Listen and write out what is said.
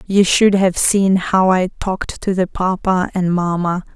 You should have seen how I talked to the papa and mama